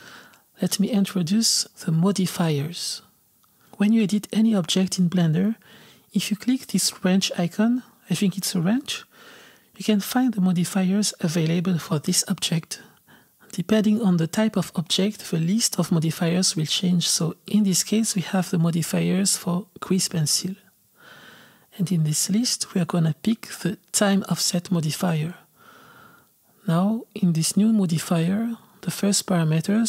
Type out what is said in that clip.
let me introduce the modifiers. When you edit any object in Blender, if you click this wrench icon, I think it's a wrench, you can find the modifiers available for this object. Depending on the type of object, the list of modifiers will change. So in this case, we have the modifiers for Grease Pencil. And in this list, we are going to pick the time offset modifier. Now, in this new modifier, the first parameters